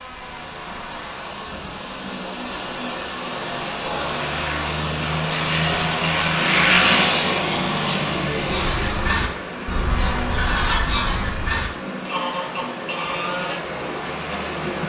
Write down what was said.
(no speech)